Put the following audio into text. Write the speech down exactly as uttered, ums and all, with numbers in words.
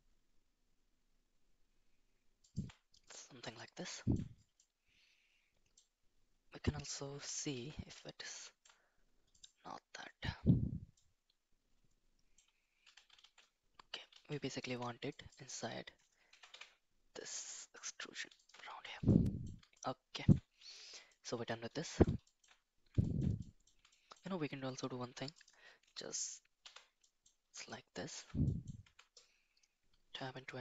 Something like this. We can also see if it is not that. Okay, we basically want it inside this extrusion around here. Okay, so we're done with this. You know, we can also do one thing. Just it's like this. Tab into